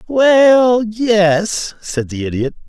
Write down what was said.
"Well, yes," said the Idiot.